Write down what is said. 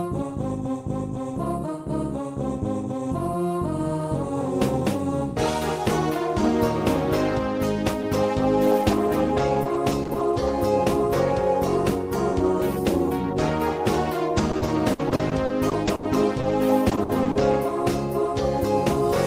(no speech)